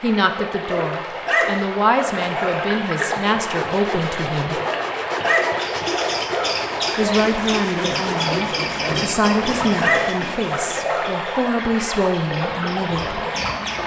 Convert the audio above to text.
He knocked at the door, and the wise man who had been his master opened to him. His right hand and arm, the side of his neck and face were horribly swollen and livid.